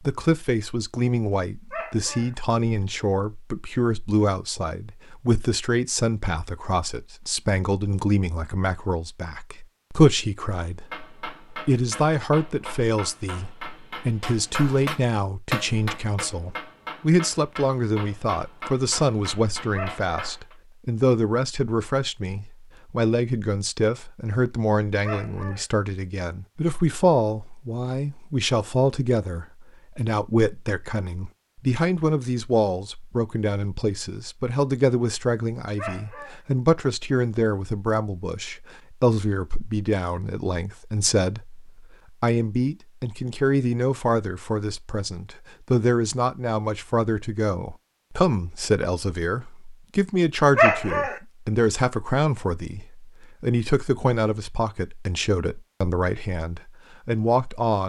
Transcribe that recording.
The cliff face was gleaming white, the sea tawny inshore but pure as blue outside, with the straight sun path across it, spangled and gleaming like a mackerel's back. "Kush," he cried, "it is thy heart that fails thee, and 'tis too late now to change counsel." We had slept longer than we thought, for the sun was westering fast, and though the rest had refreshed me, my leg had grown stiff and hurt the more in dangling when we started again. But if we fall, why, we shall fall together, and outwit their cunning. Behind one of these walls, broken down in places, but held together with straggling ivy, and buttressed here and there with a bramble bush, Elzevir put me down at length, and said, "I am beat, and can carry thee no farther for this present, though there is not now much farther to go." "Come," said Elzevir, "give me a charge or two, and there is half a crown for thee." And he took the coin out of his pocket and showed it on the right hand, and walked on